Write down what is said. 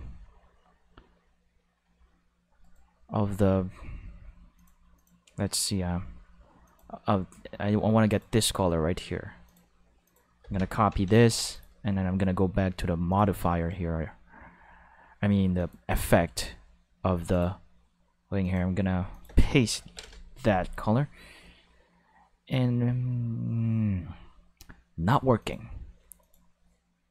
of the, let's see, I want to get this color right here. I'm gonna copy this, and then I'm gonna go back to the modifier here. I mean the effect of the thing here. I'm gonna paste that color, and not working.